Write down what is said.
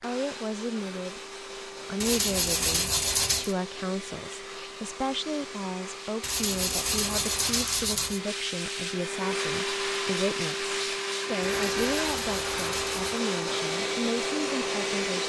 Eliot was admitted unreservedly to our councils, especially as Oak feared that he held the keys to the conviction of the assassin, the witness. So, as we were at breakfast at the mansion, Masons and carpenters